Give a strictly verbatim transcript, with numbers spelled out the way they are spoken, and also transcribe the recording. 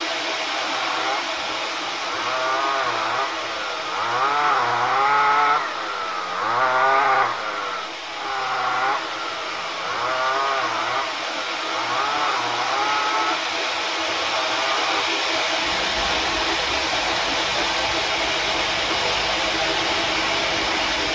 (no speech)